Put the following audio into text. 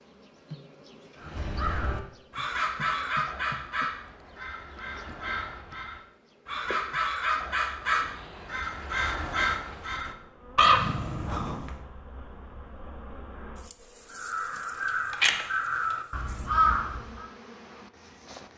(no speech)